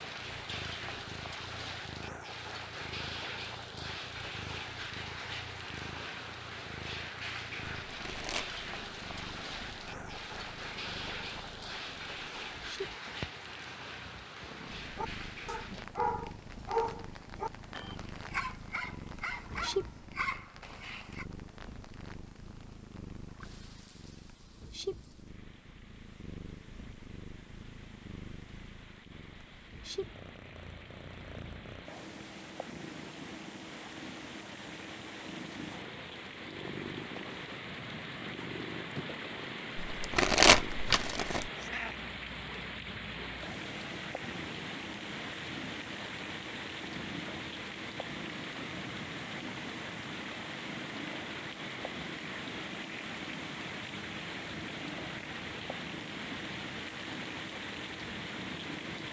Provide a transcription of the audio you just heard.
Sheep. Sheep. Sheep.